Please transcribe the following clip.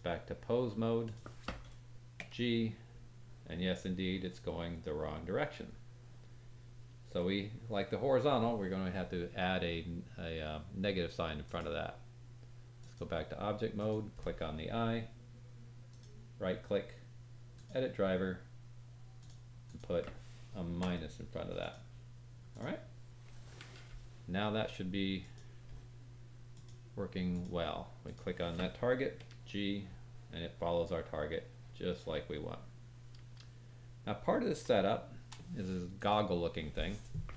back to pose mode, G, and yes indeed it's going the wrong direction. So we, like the horizontal, we're going to have to add a negative sign in front of that. Let's go back to object mode, click on the eye, right click, edit driver, and put a minus in front of that. Alright, now that should be working well. We click on that target, G, and it follows our target just like we want. Now part of the setup is this goggle looking thing.